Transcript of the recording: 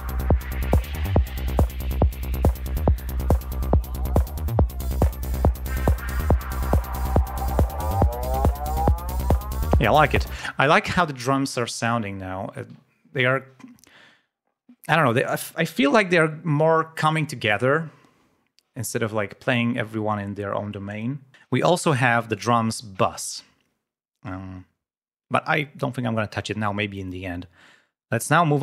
Yeah, I like it. I like how the drums are sounding now. They are, I don't know, I feel like they're more coming together instead of like playing everyone in their own domain. We also have the drums bus. But I don't think I'm going to touch it now, maybe in the end. Let's now move